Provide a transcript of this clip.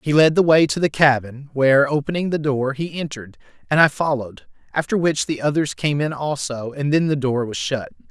He led the way to the cabin, where, opening the door, he entered, and I followed, after which the others came in also, and then the door was shut.